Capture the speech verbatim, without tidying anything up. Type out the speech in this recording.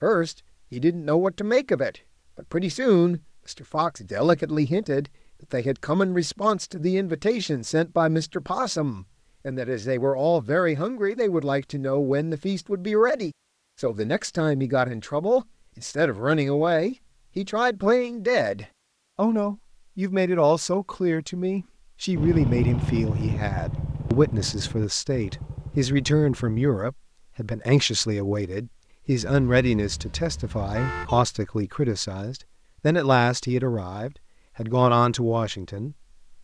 First, he didn't know what to make of it, but pretty soon Mister Fox delicately hinted that they had come in response to the invitation sent by Mister Possum, and that as they were all very hungry, they would like to know when the feast would be ready. So the next time he got in trouble, instead of running away, he tried playing dead. "Oh no, you've made it all so clear to me." She really made him feel he had witnesses for the state. His return from Europe had been anxiously awaited, his unreadiness to testify caustically criticized. Then at last he had arrived, had gone on to Washington.